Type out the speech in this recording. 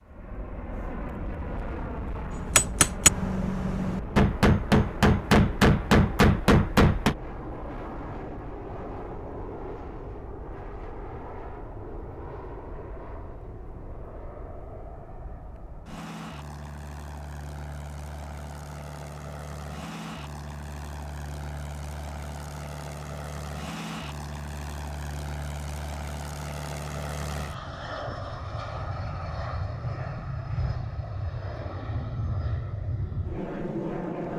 (no speech)